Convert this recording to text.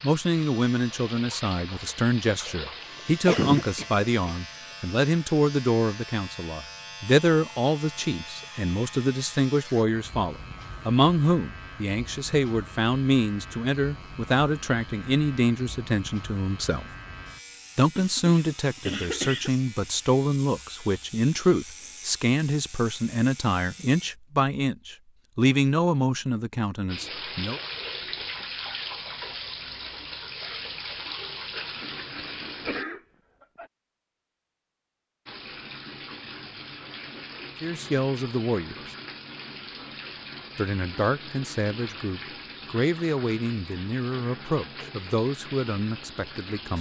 Motioning the women and children aside with a stern gesture, he took Uncas by the arm and led him toward the door of the council lodge. Thither all the chiefs and most of the distinguished warriors followed, among whom the anxious Heyward found means to enter without attracting any dangerous attention to himself. Duncan soon detected their searching but stolen looks, which, in truth, scanned his person and attire inch by inch, leaving no emotion of the countenance, fierce yells of the warriors, but in a dark and savage group, gravely awaiting the nearer approach of those who had unexpectedly come